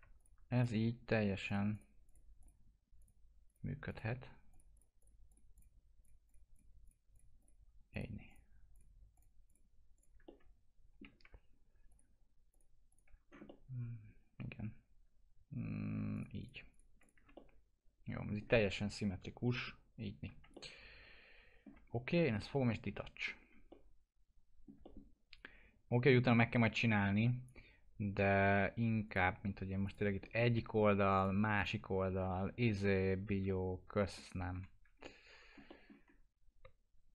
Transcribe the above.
Ez így teljesen működhet. Ennyi. Igen. Így. Jó, ez így teljesen szimmetrikus. Így. Oké, én ezt fogom és detach. Oké, utána meg kell majd csinálni, de inkább, mint hogy én most tényleg itt egyik oldal, másik oldal, bio, kösz, nem.